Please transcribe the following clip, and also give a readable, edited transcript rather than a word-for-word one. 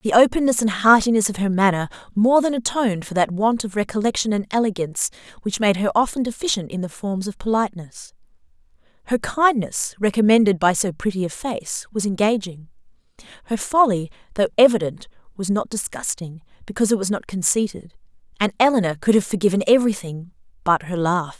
The openness and heartiness of her manner more than atoned for that want of recollection and elegance which made her often deficient in the forms of politeness. Her kindness, recommended by so pretty a face, was engaging. Her folly, though evident, was not disgusting, because it was not conceited, and Elinor could have forgiven everything but her laugh.